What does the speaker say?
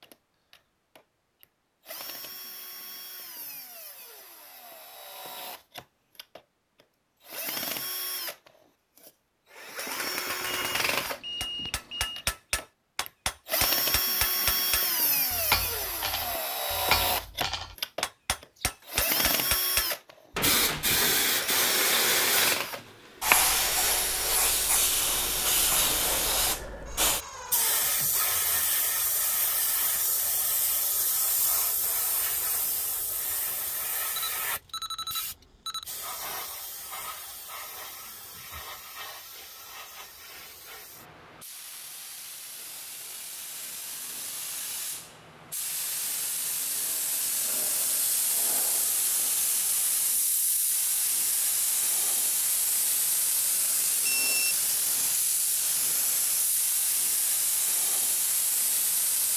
(no speech)